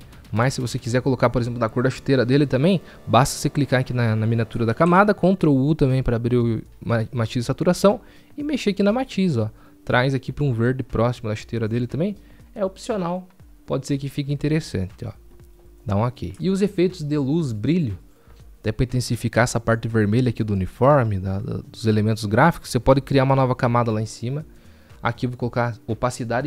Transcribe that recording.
Mas se você quiser colocar, por exemplo, da cor da chuteira dele também, basta você clicar aqui na miniatura da camada, Ctrl U também para abrir o matiz e saturação e mexer aqui na matiz, ó. Traz aqui para um verde próximo da chuteira dele também, é opcional, pode ser que fique interessante, ó. Dá um ok. E os efeitos de luz, brilho, até para intensificar essa parte vermelha aqui do uniforme, dos elementos gráficos, você pode criar uma nova camada lá em cima. Aqui eu vou colocar opacidade